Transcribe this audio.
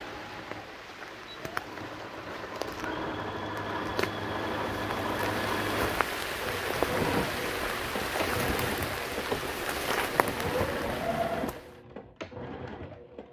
(no speech)